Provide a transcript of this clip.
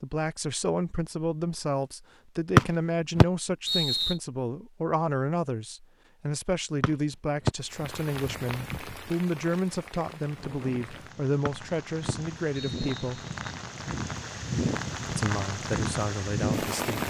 The blacks are so unprincipled themselves that they can imagine no such thing as principle or honor in others, and especially do these blacks distrust an Englishman, whom the Germans have taught them to believe are the most treacherous and degraded of people. It's a month that Usanga laid out to sleep.